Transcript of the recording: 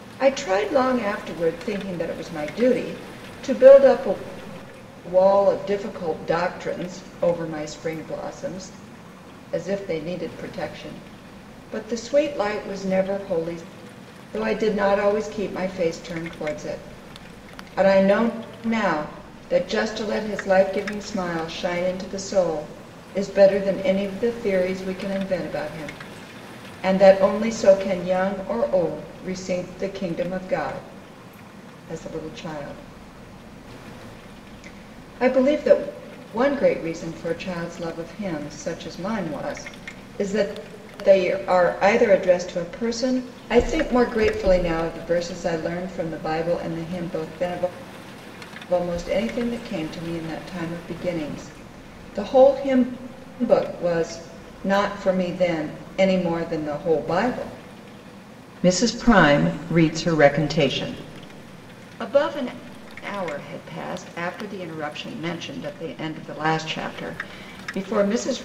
I tried long afterward, thinking that it was my duty, to build up a wall of difficult doctrines over my spring blossoms, as if they needed protection. But the sweet light was never wholly, though I did not always keep my face turned towards it. And I know now that just to let his life-giving smile shine into the soul is better than any of the theories we can invent about him, and that only so can young or old receive the kingdom of God as a little child. I believe that one great reason for a child's love of hymns, such as mine was, is that they are either addressed to a person. I think more gratefully now of the verses I learned from the Bible and the hymn book than of almost anything that came to me in that time of beginnings. The whole hymn book was not for me then any more than the whole Bible. Mrs. Prime reads her recantation. Above an hour had passed after the interruption mentioned at the end of the last chapter before Mrs.